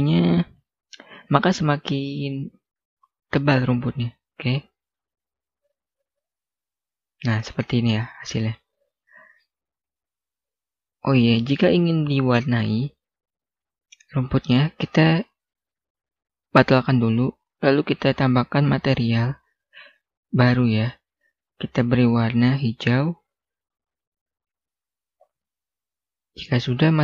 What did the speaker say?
maka semakin tebal rumputnya. Oke. Nah, seperti ini ya hasilnya. Oh iya, jika ingin diwarnai rumputnya, kita batalkan dulu, lalu kita tambahkan material baru ya. Kita beri warna hijau. Jika sudah